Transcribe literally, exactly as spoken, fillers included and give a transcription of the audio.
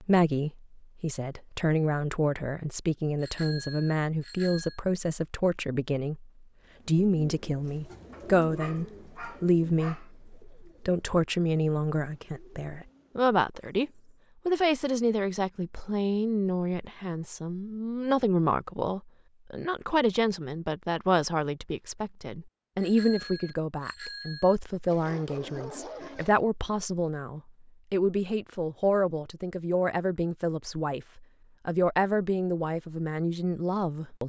"Maggie," he said, turning round toward her and speaking in the tones of a man who feels a process of torture beginning, "do you mean to kill me? Go, then. Leave me. Don't torture me any longer. I can't bear it." "About thirty, with a face that is neither exactly plain nor yet handsome. Nothing remarkable. Not quite a gentleman, but that was hardly to be expected." "And even if we could go back and both fulfill our engagements, if that were possible now, it would be hateful, horrible to think of your ever being Philip's wife, of your ever being the wife of a man you didn't love."